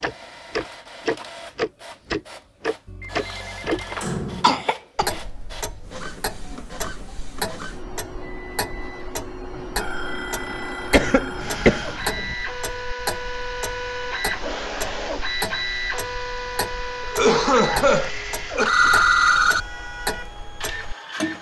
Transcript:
(no speech)